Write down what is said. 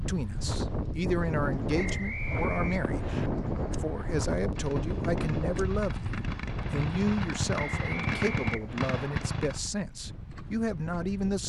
between us, either in our engagement or our marriage. For, as I have told you, I can never love you, and you yourself are incapable of love in its best sense. You have not even the